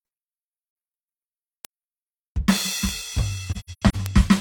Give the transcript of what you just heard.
(no speech)